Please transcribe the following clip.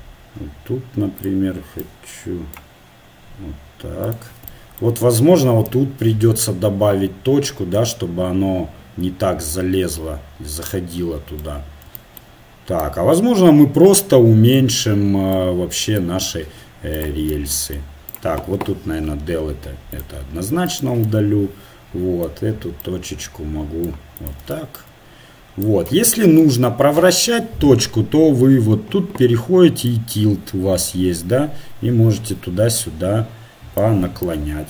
Вот тут, например, хочу вот так. Вот, возможно, вот тут придется добавить точку, да, чтобы оно не так залезло и заходило туда. Так, а возможно, мы просто уменьшим вообще наши рельсы. Так, вот тут, наверное, del это однозначно удалю. Вот, эту точечку могу вот так. Вот, если нужно провращать точку, то вы вот тут переходите, и тилт у вас есть, да, и можете туда-сюда понаклонять.